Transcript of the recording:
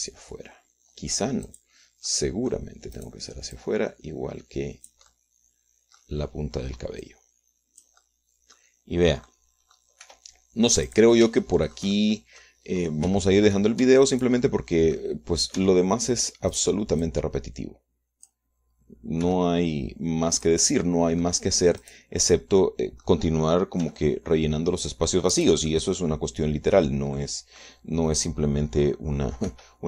hacia afuera. Quizá no. Seguramente tengo que ser hacia afuera, igual que la punta del cabello. Y vea, no sé, creo yo que por aquí vamos a ir dejando el video simplemente porque pues lo demás es absolutamente repetitivo. No hay más que decir, no hay más que hacer excepto continuar como que rellenando los espacios vacíos, y eso es una cuestión literal, no es simplemente una